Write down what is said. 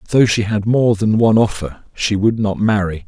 Though she had more than one offer, she would not marry.